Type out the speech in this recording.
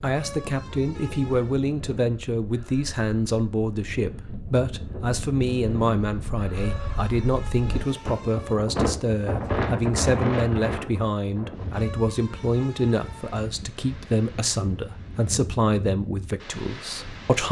I asked the captain if he were willing to venture with these hands on board the ship, but as for me and my man Friday, I did not think it was proper for us to stir, having 7 men left behind, and it was employment enough for us to keep them asunder, and supply them with victuals.